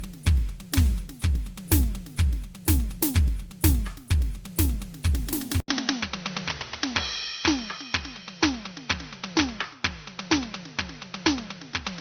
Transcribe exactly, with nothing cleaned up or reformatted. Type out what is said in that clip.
(no speech)